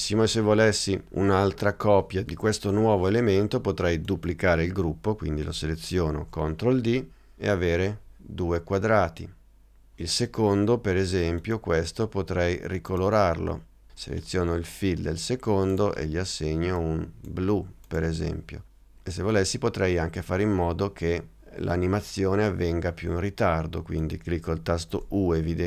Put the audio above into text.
Ma se volessi un'altra copia di questo nuovo elemento potrei duplicare il gruppo, quindi lo seleziono, CTRL D, e avere 2 quadrati. Il secondo, per esempio, questo potrei ricolorarlo. Seleziono il fill del secondo e gli assegno un blu, per esempio. E se volessi potrei anche fare in modo che l'animazione avvenga più in ritardo, quindi clicco il tasto U, evidenzio